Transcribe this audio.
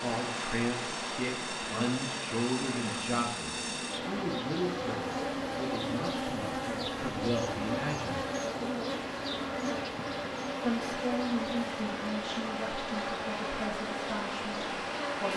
called cramps, kicks, runs, shoulders, and chakras. School is really good. It is much fun as could well be imagined. From school, moving to information, what to think of the present astonishment.